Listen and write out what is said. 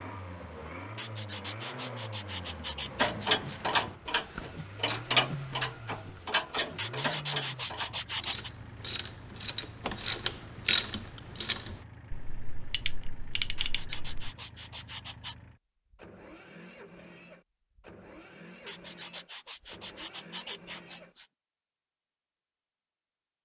(no speech)